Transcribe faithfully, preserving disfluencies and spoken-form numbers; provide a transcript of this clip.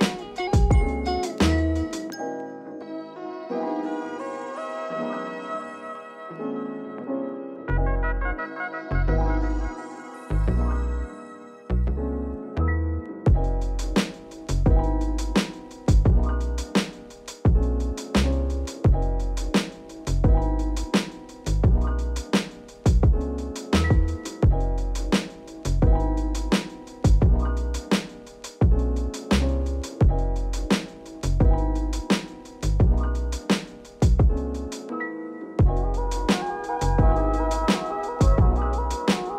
(no speech)